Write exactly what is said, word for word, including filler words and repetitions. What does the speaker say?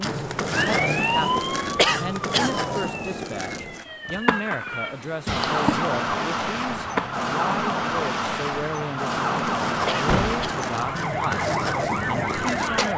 Something happened, and in its first dispatch, Young America addressed Old Europe with these wise words so rarely understood: "Glory to God in the highest, and peace on earth